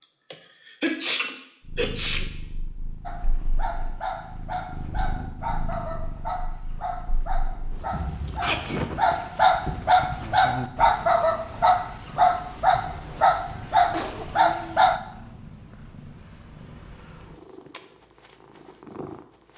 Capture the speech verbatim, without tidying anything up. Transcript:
(no speech)